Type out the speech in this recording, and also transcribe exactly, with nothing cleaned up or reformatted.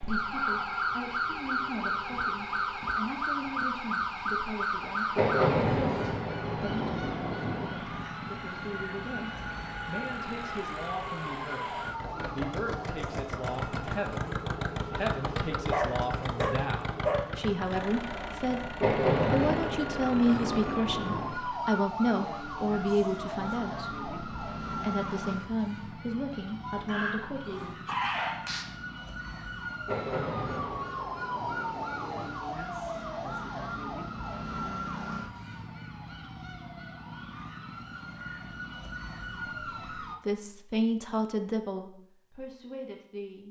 Because I experienced kind of coping, and after realization, the chaos again, I stopped. But not because I couldn't, because they really did. Man takes his law from the earth. The earth takes its law from heaven. Heaven takes its law from the Tao. She, however, said, "But why don't you tell me who's be crushing? I won't know, or be able to find out." And at the same time, he's looking at one of the court ladies. Yes, that's the court lady. This faint-hearted devil persuaded the